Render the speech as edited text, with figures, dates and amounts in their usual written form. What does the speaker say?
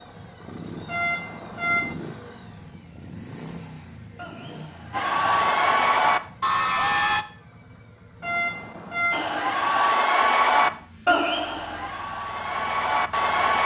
(no speech)